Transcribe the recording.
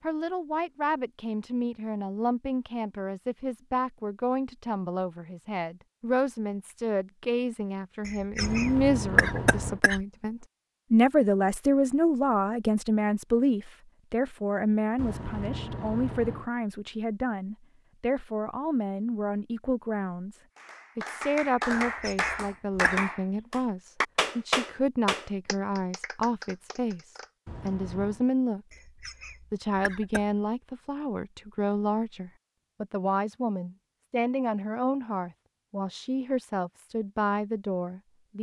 Her little white rabbit came to meet her in a lumping canter as if his back were going to tumble over his head. Rosamond stood gazing after him in miserable disappointment. Nevertheless, there was no law against a man's belief. Therefore, a man was punished only for the crimes which he had done. Therefore, all men were on equal grounds. It stared up in her face like the living thing it was, and she could not take her eyes off its face. And as Rosamond looked, the child began, like the flower, to grow larger. But the wise woman, standing on her own hearth, while she herself stood by the door,